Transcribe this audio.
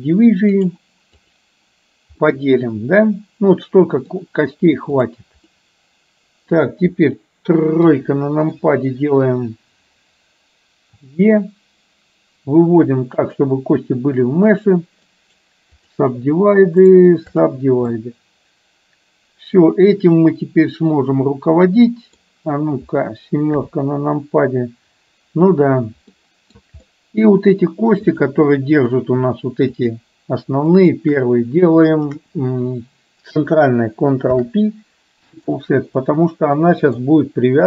дивизии поделим, да? Ну вот столько костей хватит. Так, теперь тройка на нампаде делаем Е. Выводим так, чтобы кости были в мэше. Сабдивайды, сабдивайды. Все, этим мы теперь сможем руководить. А ну-ка, семерка на нампаде. Ну да. И вот эти кости, которые держат у нас вот эти основные, первые, делаем центральной Ctrl-P, потому что она сейчас будет привязана.